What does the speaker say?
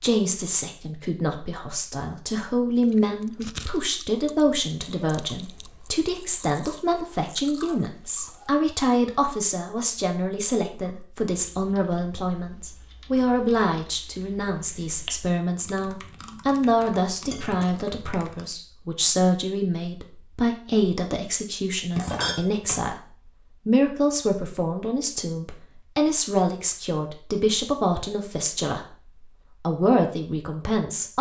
James II could not be hostile to holy men who pushed their devotion to the Virgin to the extent of manufacturing units. A retired officer was generally selected for this honorable employment. We are obliged to renounce these experiments now, and are thus deprived of the progress which surgery made by aid of the executioner in exile. Miracles were performed on his tomb, and his relics cured the Bishop of Autun of fistula, a worthy recompense